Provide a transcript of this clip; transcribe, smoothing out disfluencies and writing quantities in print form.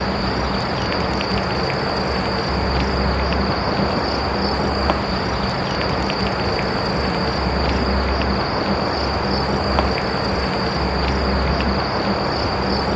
(no speech)